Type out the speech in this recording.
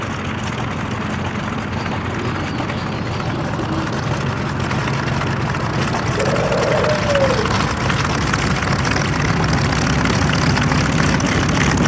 (no speech)